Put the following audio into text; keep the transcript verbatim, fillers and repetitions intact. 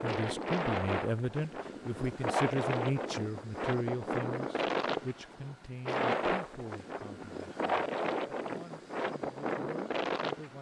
and this can be made evident if we consider the nature of material things, which contain a twofold composition.